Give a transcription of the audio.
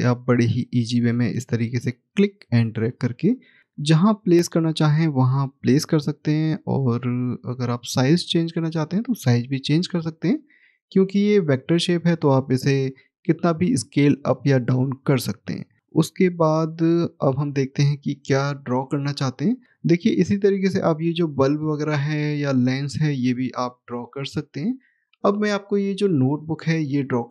आप बड़े ही easy way में इस तरीके से क्लिक एंड ड्रैग करके जहाँ प्लेस करना चाहें वहाँ प्लेस कर सकते हैं। और अगर आप साइज़ चेंज करना चाहते हैं तो साइज़ भी चेंज कर सकते हैं, क्योंकि ये वेक्टर शेप है तो आप इसे कितना भी स्केल अप या डाउन कर सकते हैं। उसके बाद अब हम देखते हैं कि क्या ड्रॉ करना चाहते हैं। देखिए इसी तरीके से आप ये जो बल्ब वगैरह है या लेंस है ये भी आप ड्रॉ कर सकते हैं। अब मैं आपको ये जो नोटबुक है ये ड्रॉ